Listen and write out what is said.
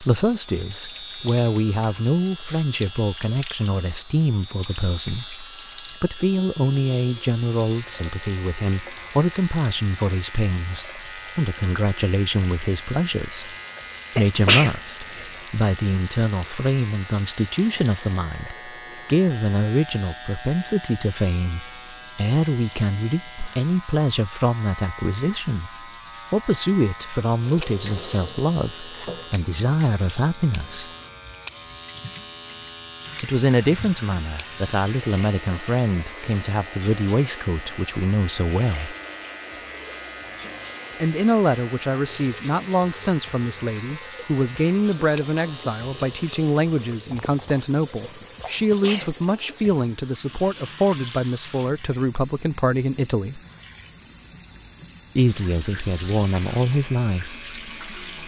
The first is where we have no friendship or connection or esteem for the person, but feel only a general sympathy with him, or a compassion for his pains, and a congratulation with his pleasures. Nature must, by the internal frame and constitution of the mind, give an original propensity to fame, ere we can reap any pleasure from that acquisition, or pursue it from motives of self-love and desire of happiness. It was in a different manner that our little American friend came to have the ruddy waistcoat which we know so well. And in a letter which I received not long since from this lady, who was gaining the bread of an exile by teaching languages in Constantinople, she alludes with much feeling to the support afforded by Miss Fuller to the Republican party in Italy. Easily as if he had worn them all his life.